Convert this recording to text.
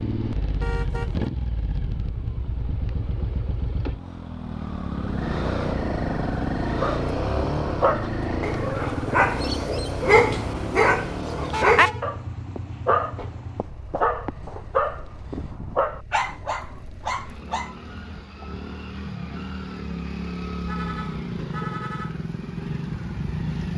(no speech)